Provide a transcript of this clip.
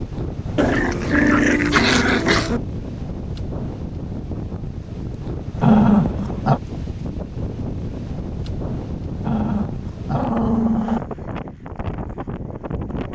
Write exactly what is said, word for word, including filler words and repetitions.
(no speech)